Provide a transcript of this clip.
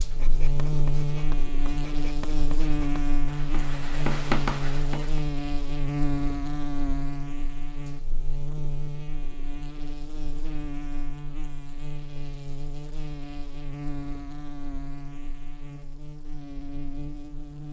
(no speech)